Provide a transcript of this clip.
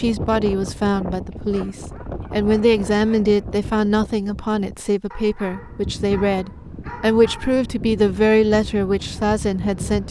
She's body was found by the police, and when they examined it, they found nothing upon it save a paper, which they read, and which proved to be the very letter which Sazen had sent